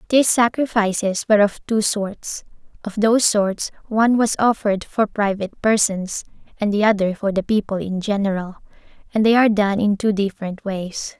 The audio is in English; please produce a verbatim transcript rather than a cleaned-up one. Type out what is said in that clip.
These sacrifices were of two sorts. Of those sorts, one was offered for private persons, and the other for the people in general, and they are done in two different ways.